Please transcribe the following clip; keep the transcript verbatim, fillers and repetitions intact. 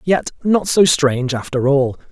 Yet not so strange after all.